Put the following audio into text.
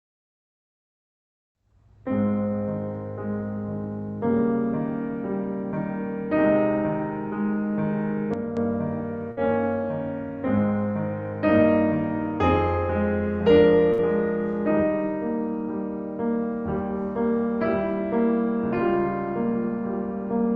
(no speech)